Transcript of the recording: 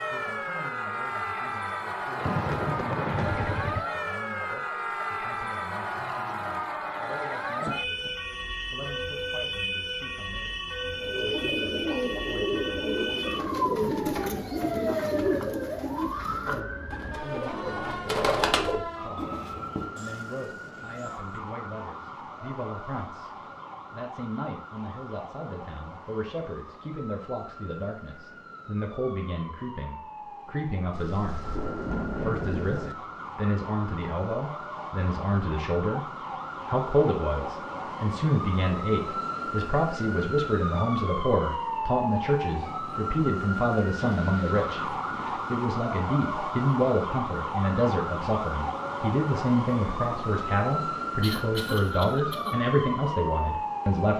That same night, on the hills outside the town, there were shepherds keeping their flocks through the darkness. Then the cold began creeping up his arm. First his wrist, then his arm to the elbow, then his arm to the shoulder. How cold it was, and soon it began to ache. This prophecy was whispered in the homes of the poor, taught in the churches, repeated from father to son among the rich. It was like a deep, hidden well of comfort in a desert of suffering. He did the same thing with crops for his cattle, pretty clothes for his daughters, and everything else they wanted. Left